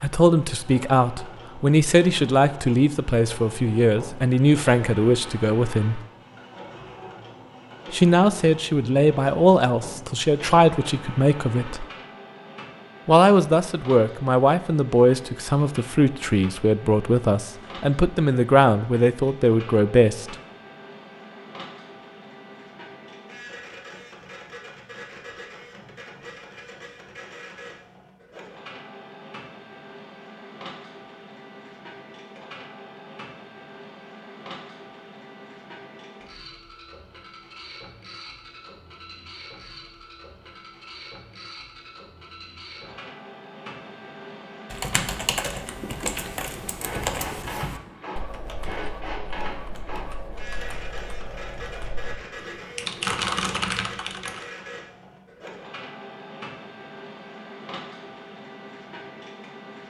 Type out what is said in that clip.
I told him to speak out, when he said he should like to leave the place for a few years, and he knew Frank had a wish to go with him. She now said she would lay by all else till she had tried what she could make of it. While I was thus at work, my wife and the boys took some of the fruit trees we had brought with us, and put them in the ground where they thought they would grow best.